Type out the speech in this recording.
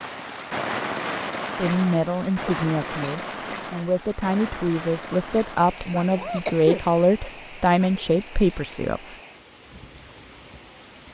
In metal insignia case, and with the tiny tweezers lifted up one of the gray-colored, diamond-shaped paper seals.